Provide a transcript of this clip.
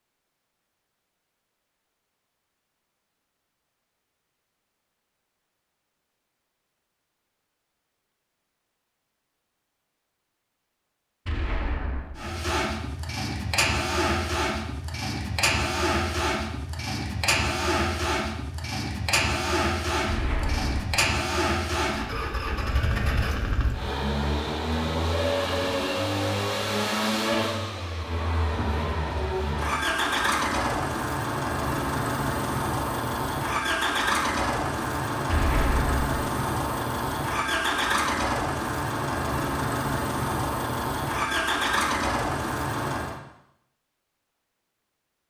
(no speech)